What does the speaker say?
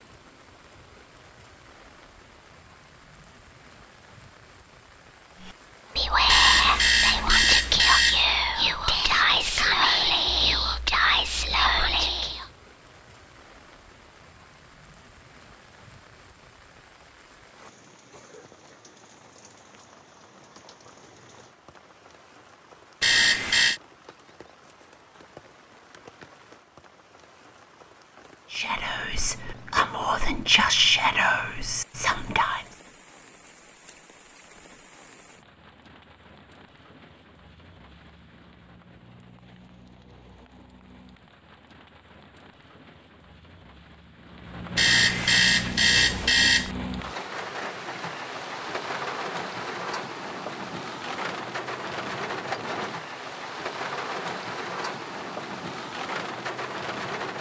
Beware, they want to kill you. You will die slowly. You will die slowly. Shadows are more than just shadows. Sometimes